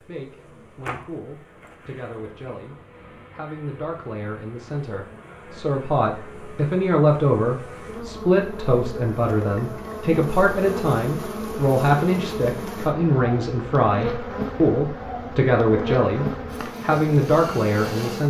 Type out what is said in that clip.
Bake, when cool, together with jelly, having the dark layer in the center. Serve hot. If any are left over, split, toast, and butter them. Take a part at a time, roll half-an-inch thick, cut in rings and fry, cool, together with jelly, having the dark layer in the center.